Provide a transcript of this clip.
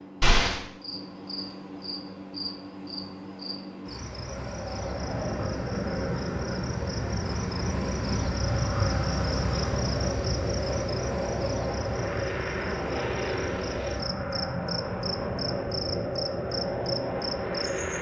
(no speech)